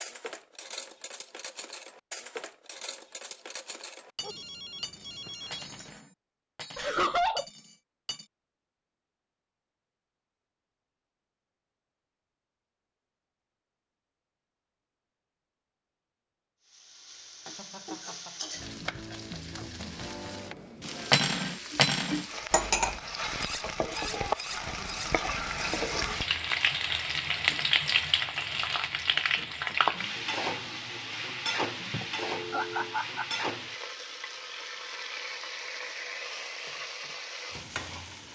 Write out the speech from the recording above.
(no speech)